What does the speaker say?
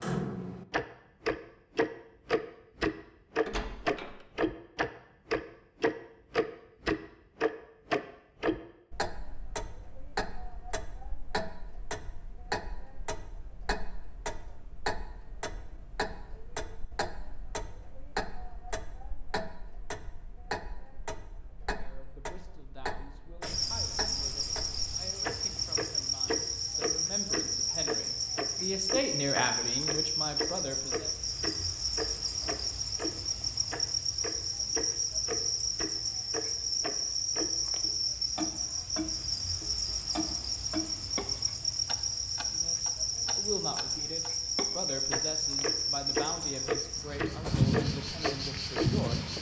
The Bristol Downs will entirely will they, by erasing from her mind the remembrance of Henry. The estate near Aberdeen which my brother possessed. I will not repeat it. Brother possesses by the bounty of his great uncle, the lieutenant of Sir George,